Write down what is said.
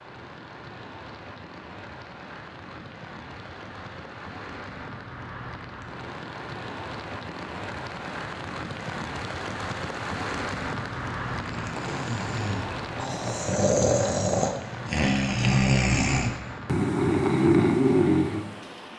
(no speech)